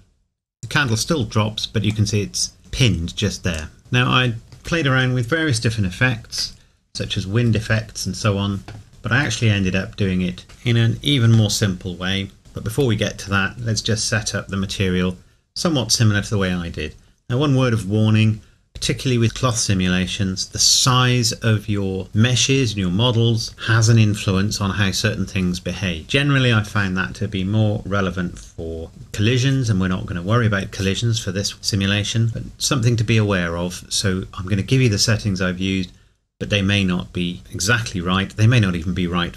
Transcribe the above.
The candle still drops, but you can see it's pinned just there. Now I played around with various different effects, such as wind effects and so on, but I actually ended up doing it in an even more simple way. But before we get to that, let's just set up the material somewhat similar to the way I did. Now, one word of warning, particularly with cloth simulations, the size of your meshes and your models has an influence on how certain things behave. Generally, I find that to be more relevant for collisions, and we're not going to worry about collisions for this simulation, but something to be aware of. So I'm going to give you the settings I've used, but they may not be exactly right. They may not even be right